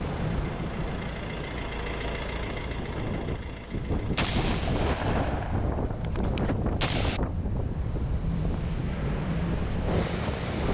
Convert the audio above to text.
(no speech)